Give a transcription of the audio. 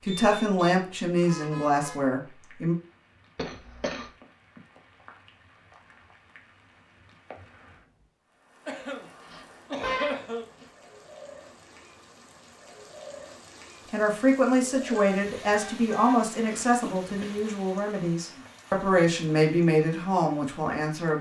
To toughen lamp chimneys and glassware. And are frequently situated as to be almost inaccessible to the usual remedies. Preparation may be made at home, which will answer